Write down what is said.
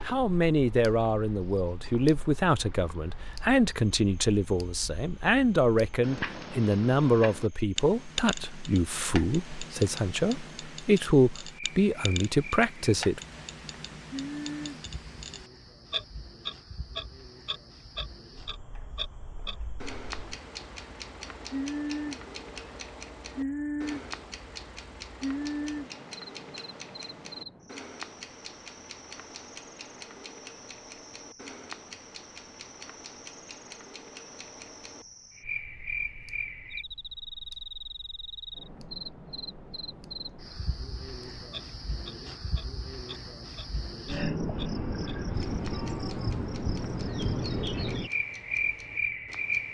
how many there are in the world who live without a government and continue to live all the same and are reckoned in the number of the people. But, you fool, said Sancho, it will be only to practice it.